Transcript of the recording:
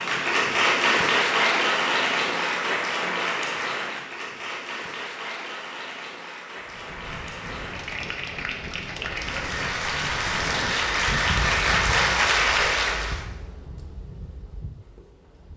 (no speech)